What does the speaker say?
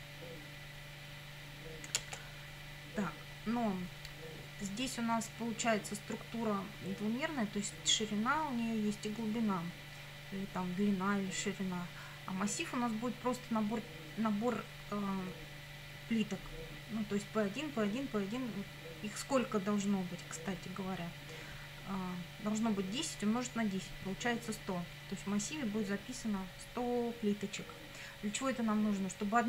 Так, но здесь у нас получается структура двумерная, то есть ширина у нее есть и глубина, или там длина или ширина. А массив у нас будет просто набор плиток. Ну, то есть P1, P1, P1. Их сколько должно быть, кстати говоря? Должно быть 10 умножить на 10. Получается 100. То есть в массиве будет записано 100 плиточек. Для чего это нам нужно? Чтобы